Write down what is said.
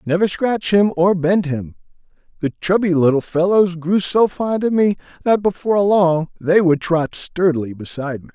never scratch him or bend him. The chubby little fellows grew so fond of me that before long they would trot sturdily beside me.